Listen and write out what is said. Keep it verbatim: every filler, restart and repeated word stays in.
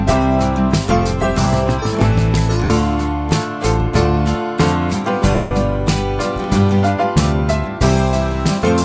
(no speech)